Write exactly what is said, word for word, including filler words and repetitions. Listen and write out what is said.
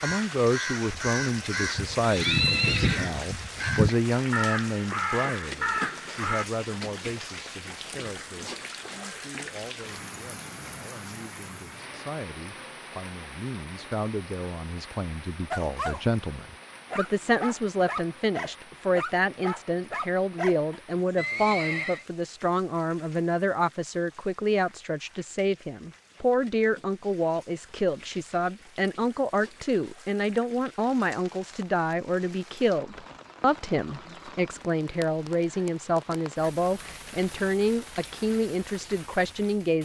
Among those who were thrown into the society of this gal was a young man named Brierly, who had rather more basis to his character, and who, although he was well and moved into society, by no means founded thereon his claim to be called a gentleman. But the sentence was left unfinished, for at that instant Harold reeled and would have fallen but for the strong arm of another officer quickly outstretched to save him. "Poor dear Uncle Wal is killed," she sobbed, "and Uncle Art too, and I don't want all my uncles to die or to be killed." "Loved him!" exclaimed Harold, raising himself on his elbow and turning a keenly interested, questioning gaze